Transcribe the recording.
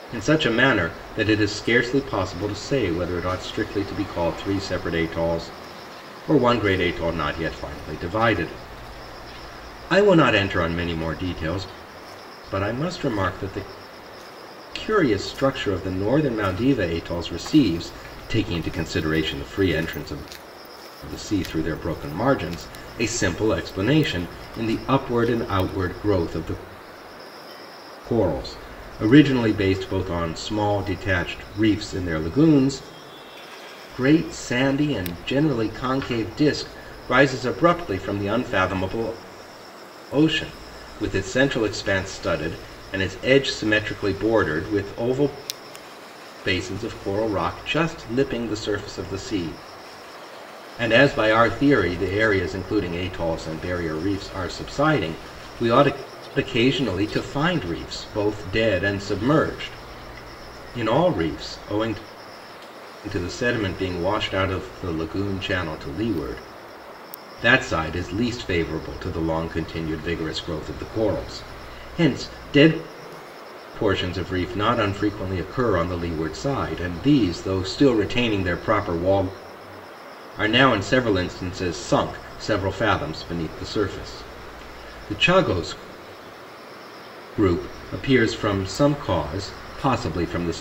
in such a manner that it is scarcely possible to say whether it ought strictly to be called 3 separate atolls, or one great atoll not yet finally divided. I will not enter on many more details, but I must remark that the curious structure of the northern Maldiva atolls receives, taking into consideration the free entrance of the sea through their broken margins, a simple explanation in the upward and outward growth of the corals, originally based both on small detached reefs in their lagoons. Great sandy and generally concave disk rises abruptly from the unfathomable ocean, with its central expanse studded and its edge symmetrically bordered with oval basins of coral rock just lipping the surface of the sea. And as by our theory the areas including atolls and barrier reefs are subsiding, we ought occasionally to find reefs, both dead and submerged. In all reefs, owing to the sediment being washed out of the lagoon channel to leeward, that side is least favorable to the long-continued vigorous growth of the corals. Hence, dead portions of reef not unfrequently occur on the leeward side, and these, though still retaining their proper wall, are now in several instances sunk several fathoms beneath the surface. The Chagos group appears from some cause, possibly from the